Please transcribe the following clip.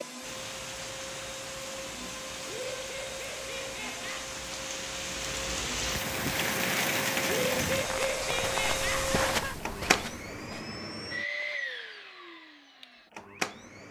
(no speech)